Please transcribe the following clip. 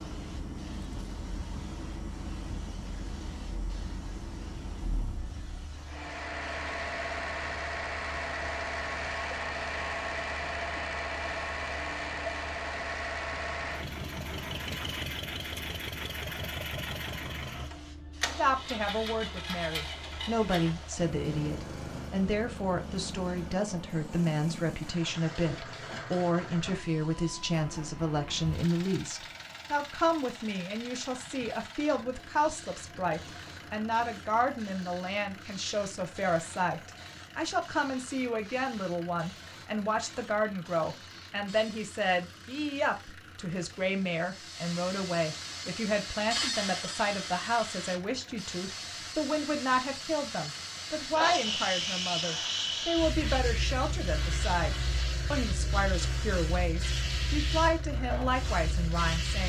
Stop to have a word with Mary. Nobody, said the idiot, and therefore the story doesn't hurt the man's reputation a bit, or interfere with his chances of election in the least. Now come with me, and you shall see a field with cowslips bright, and not a garden in the land can show so fair a sight. I shall come and see you again, little one, and watch the garden grow. And then he said, "Yee up," to his gray mare, and rode away. If you had planted them at the side of the house as I wished you to, the wind would not have killed them. But why? Inquired her mother. They will be better sheltered at the side. Knowing the squire's queer ways, replied to him likewise in rhyme, saying,